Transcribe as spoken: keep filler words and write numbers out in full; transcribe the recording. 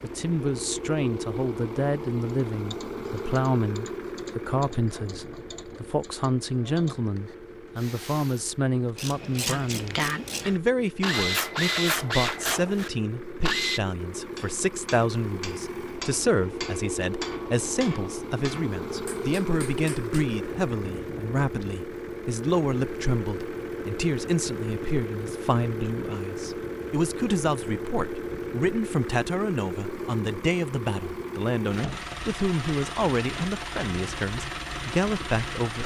The timbers strain to hold the dead and the living, the ploughmen, the carpenters, the fox-hunting gentlemen, and the farmers smelling of mutton brandy. In very few words, Nicholas bought seventeen picked stallions for six thousand rubles, to serve, as he said, as samples of his remounts. The emperor began to breathe heavily and rapidly. His lower lip trembled, and tears instantly appeared in his fine blue eyes. It was Kutuzov's report, written from Tataranova on the day of the battle. The landowner, with whom he was already on the friendliest terms, galloped back over